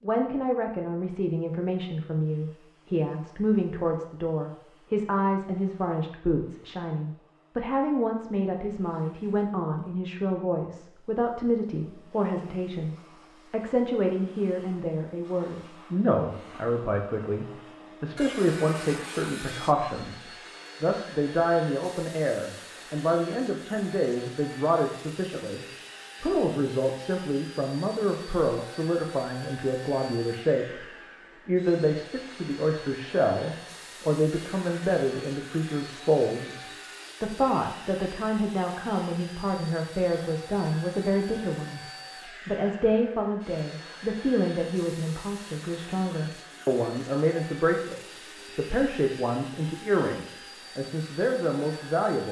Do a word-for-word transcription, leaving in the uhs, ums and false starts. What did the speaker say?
"When can I reckon on receiving information from you?" he asked, moving towards the door, his eyes and his varnished boots shining. But having once made up his mind, he went on in his shrill voice, without timidity or hesitation, accentuating here and there a word. "No," I replied quickly, "especially if one takes certain precautions. Thus they die in the open air, and by the end of ten days they've rotted sufficiently. Pearls result simply from mother-of-pearl solidifying into a globular shape. Either they stick to the oyster's shell, or they become embedded in the creature's folds." The thought that the time had now come when his part in her affairs was done was a very bitter one. But as day followed day, the feeling that he was an impostor grew stronger. The ones are made into bracelets, the pear-shaped ones into earrings, and since they're the most valuable,